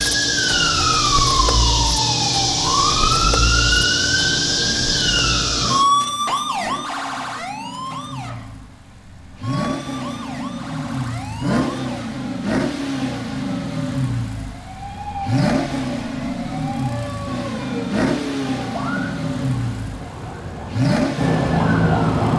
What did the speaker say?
(no speech)